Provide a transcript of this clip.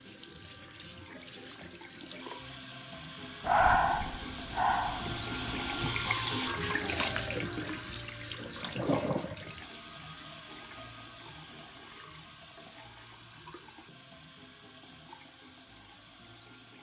(no speech)